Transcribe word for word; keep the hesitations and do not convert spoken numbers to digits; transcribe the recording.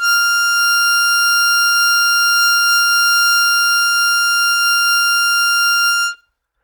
(no speech)